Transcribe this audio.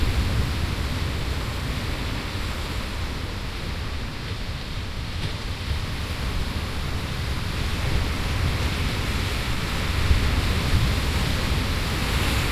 (no speech)